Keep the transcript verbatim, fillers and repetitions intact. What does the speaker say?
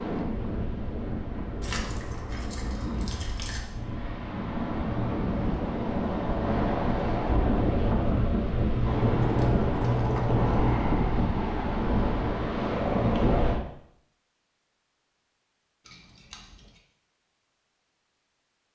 (no speech)